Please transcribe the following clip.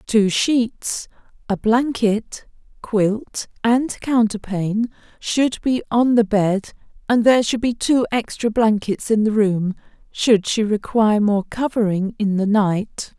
2 sheets, a blanket, quilt and counterpane should be on the bed, and there should be 2 extra blankets in the room should she require more covering in the night.